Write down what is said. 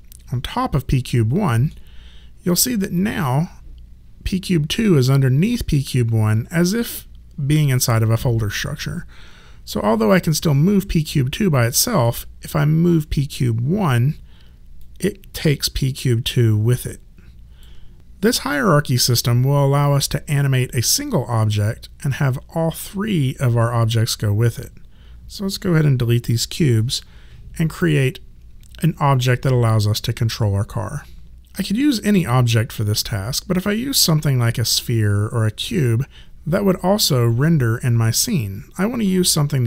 on top of p cubed 1, you'll see that now p cubed 2 is underneath p cubed 1 as if being inside of a folder structure. So although I can still move p cubed 2 by itself, if I move p cubed 1, it takes p cubed 2 with it. This hierarchy system will allow us to animate a single object and have all 3 of our objects go with it. So let's go ahead and delete these cubes and create an object that allows us to control our car. I could use any object for this task, but if I use something like a sphere or a cube, that would also render in my scene. I want to use something